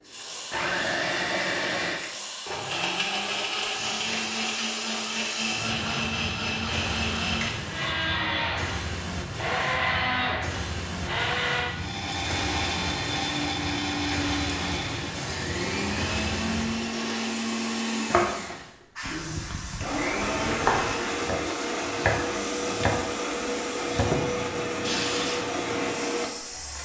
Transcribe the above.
(no speech)